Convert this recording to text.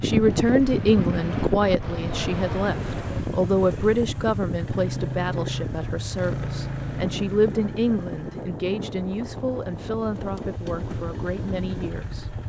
She returned to England quietly as she had left, although a British government placed a battleship at her service, and she lived in England, engaged in useful and philanthropic work for a great many years.